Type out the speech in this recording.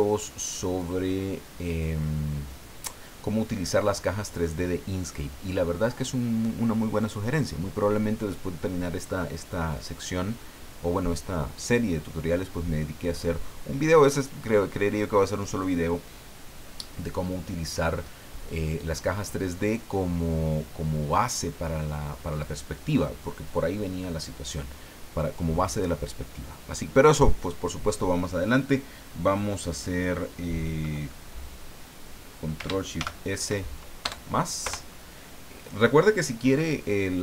sobre cómo utilizar las cajas 3D de Inkscape, y la verdad es que es una muy buena sugerencia. Muy probablemente después de terminar esta sección, o bueno, esta serie de tutoriales, pues me dediqué a hacer un video. Ese creería que va a ser un solo video de cómo utilizar las cajas 3D como base para la perspectiva, porque por ahí venía la situación, como base de la perspectiva. Así, pero eso, pues por supuesto, vamos adelante. Vamos a hacer Control Shift S más. Recuerde que si quiere